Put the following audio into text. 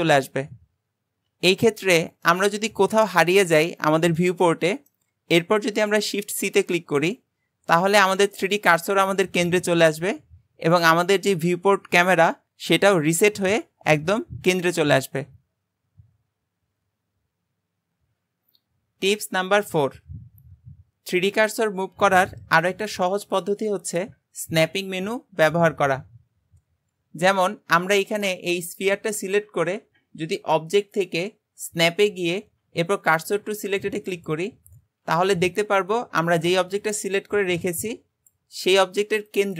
চলে আসবে। এই ক্ষেত্রে আমরা যদি কোথাও হারিয়ে যাই আমাদের ভিউ পোর্টে, এরপর যদি আমরা শিফট সিতে ক্লিক করি তাহলে আমাদের 3D কার্সর আমাদের কেন্দ্রে চলে আসবে এবং আমাদের যে ভিউ পোর্ট ক্যামেরা সেটাও রিসেট হয়ে একদম কেন্দ্রে চলে আসবে। Tips number 4, 3D cursor move করার আরও একটা সহজ পদ্ধতি হচ্ছে স্ন্যাপিং মেনু ব্যবহার করা। যেমন আমরা এখানে এই স্ফিয়ারটা সিলেক্ট করে যদি অবজেক্ট থেকে স্ন্যাপে গিয়ে এরপর কার্সর টু সিলেক্টেডে ক্লিক করি তাহলে দেখতে পারবো আমরা যেই অবজেক্টটা সিলেক্ট করে রেখেছি সেই অবজেক্টের কেন্দ্রে